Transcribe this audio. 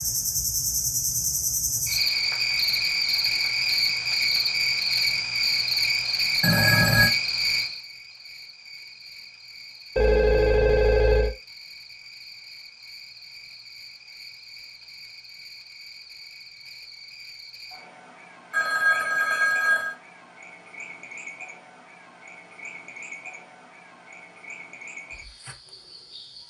(no speech)